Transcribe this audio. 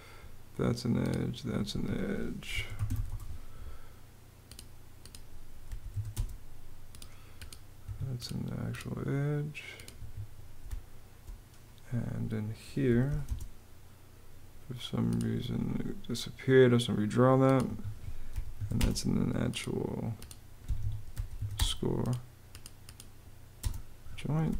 That's an edge, that's an edge. That's an actual edge. And in here, for some reason it disappeared. I have to redraw that. And that's an actual score joint.